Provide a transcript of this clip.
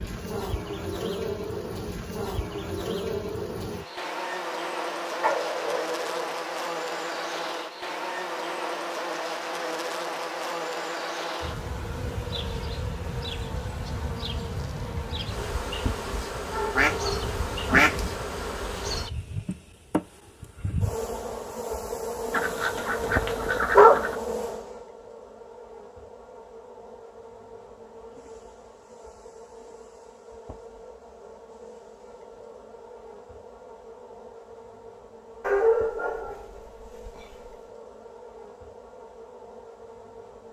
(no speech)